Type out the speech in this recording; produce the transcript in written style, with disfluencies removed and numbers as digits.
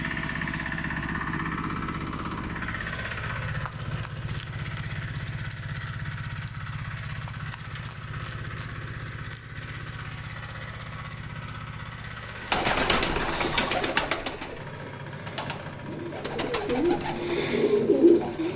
(no speech)